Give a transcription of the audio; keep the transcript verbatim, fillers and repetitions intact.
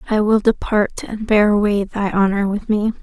I will depart and bear away thy honour with me.